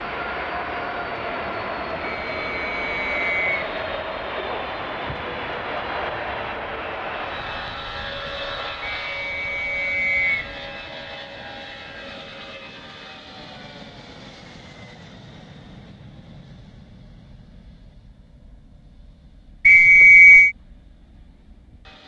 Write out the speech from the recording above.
(no speech)